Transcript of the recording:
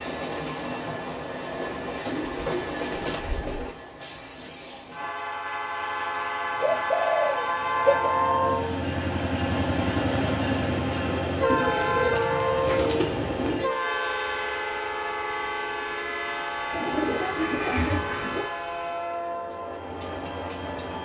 (no speech)